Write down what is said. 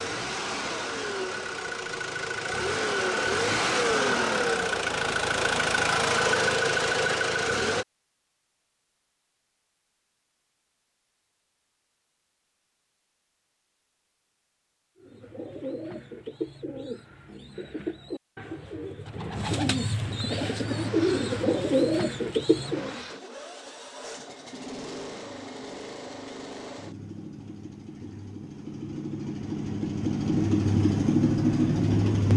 (no speech)